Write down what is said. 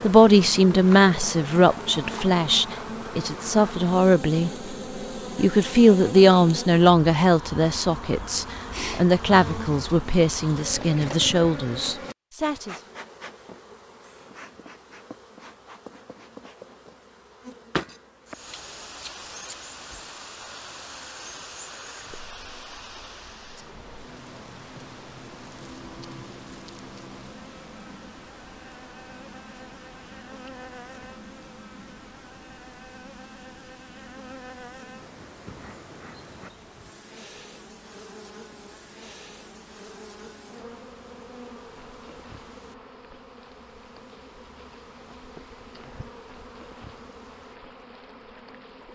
The body seemed a mass of ruptured flesh. It had suffered horribly. You could feel that the arms no longer held to their sockets, and the clavicles were piercing the skin of the shoulders.